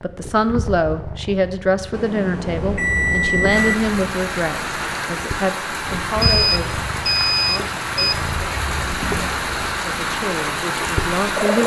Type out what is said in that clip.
But the sun was low, she had to dress for the dinner table, and she landed him with regret, as it had intolerable as a chore which was not in his